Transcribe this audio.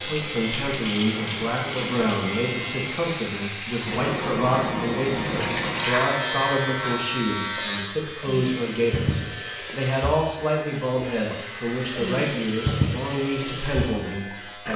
Clinton cantonese of black or brown made the circumference with white cravats at the waistband, broad solid nickel shoes, and thick hose or gaiters. They had all slightly bald heads, for which the right ears, long used to pen holding, had